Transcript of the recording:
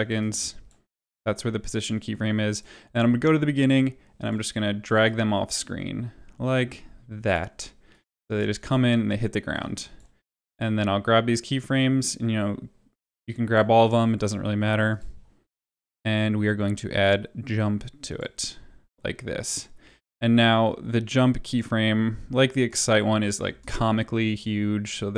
seconds. That's where the position keyframe is. And I'm gonna go to the beginning and I'm just gonna drag them off screen like that. So they just come in and they hit the ground. And then I'll grab these keyframes and you can grab all of them, it doesn't really matter. And we are going to add jump to it like this. And now the jump keyframe, like the Excite one, is like comically huge. So